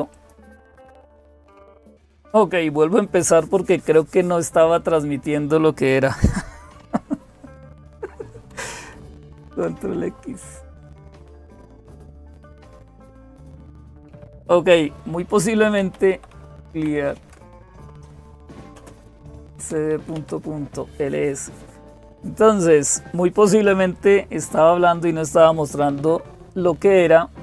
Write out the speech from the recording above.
Ok, vuelvo a empezar porque creo que no estaba transmitiendo lo que era. Control X. Ok, muy posiblemente clear cd.ls. Entonces, muy posiblemente estaba hablando y no estaba mostrando lo que era.